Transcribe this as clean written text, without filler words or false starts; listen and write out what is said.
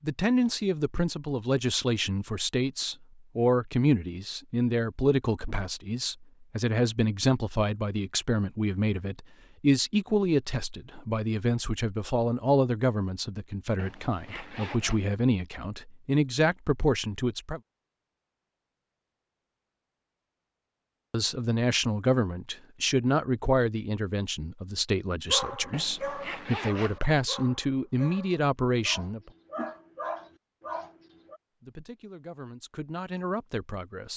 The tendency of the principle of legislation for states or communities in their political capacities, as it has been exemplified by the experiment we have made of it, is equally attested by the events which have befallen all other governments of the confederate kind, of which we have any account, in exact proportion to its prevalence. Of the national government should not require the intervention of the state legislatures if they were to pass into immediate operation. The particular governments could not interrupt their progress